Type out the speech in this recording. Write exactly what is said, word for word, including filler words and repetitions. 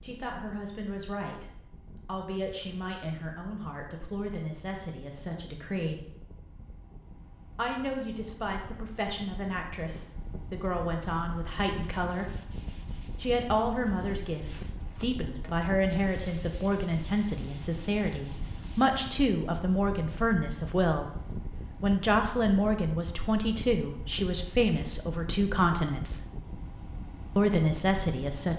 She thought her husband was right, albeit she might in her own heart deplore the necessity of such a decree. "I know you despise the profession of an actress," the girl went on with heightened color. She had all her mother's gifts, deepened by her inheritance of Morgan intensity and sincerity, much too of the Morgan firmness of will. When Jocelyn Morgan was twenty-two she was famous over two continents. Or the necessity of such